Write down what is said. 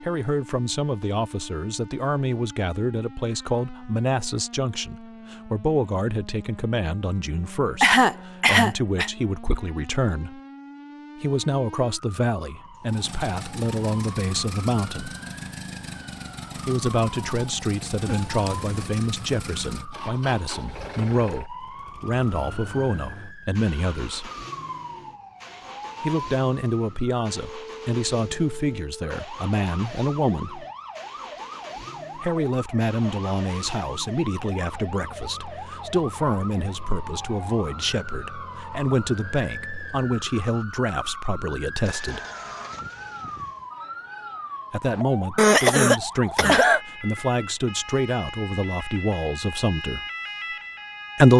Harry heard from some of the officers that the army was gathered at a place called Manassas Junction, where Beauregard had taken command on June 1st, and to which he would quickly return. He was now across the valley, and his path led along the base of the mountain. He was about to tread streets that had been trod by the famous Jefferson, by Madison, Monroe, Randolph of Roanoke, and many others. He looked down into a piazza, and he saw two figures there, a man and a woman. Harry left Madame Delaunay's house immediately after breakfast, still firm in his purpose to avoid Shepherd, and went to the bank, on which he held drafts properly attested. At that moment, the wind strengthened, and the flag stood straight out over the lofty walls of Sumter. And the